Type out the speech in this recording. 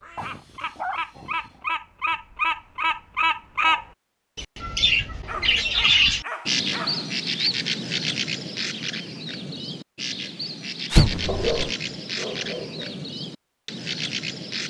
(no speech)